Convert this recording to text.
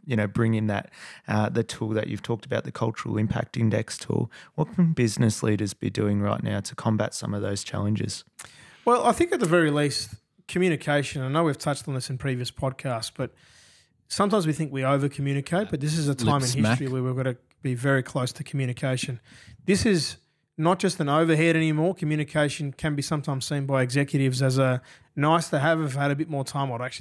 bring in that the tool that you've talked about, the Cultural Impact Index tool. What can business leaders be doing right now to combat some of those challenges? Well, I think at the very least, communication. I know we've touched on this in previous podcasts, but sometimes we think we over-communicate, but this is a time in history where we've got to be very close to communication. This is not just an overhead anymore. Communication can be sometimes seen by executives as a nice to have if I had a bit more time. I'd actually